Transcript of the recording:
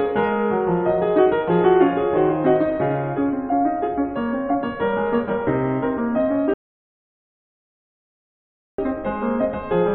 (no speech)